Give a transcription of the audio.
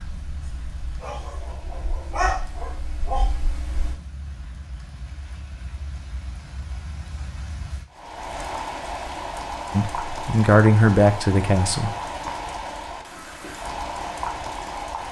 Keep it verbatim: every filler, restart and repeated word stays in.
And guarding her back to the castle.